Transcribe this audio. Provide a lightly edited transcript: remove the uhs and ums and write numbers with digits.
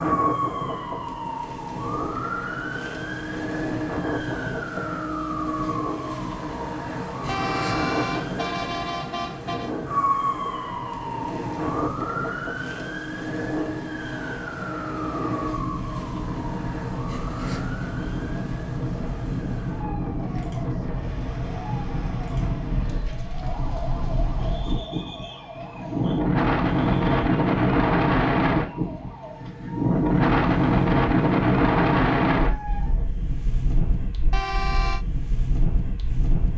(no speech)